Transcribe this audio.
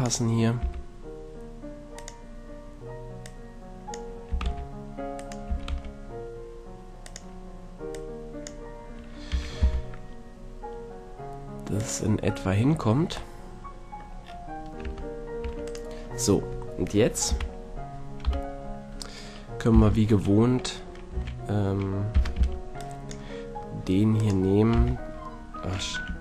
passen hier. Das in etwa hinkommt. So, und jetzt können wir wie gewohnt den hier nehmen. Ach,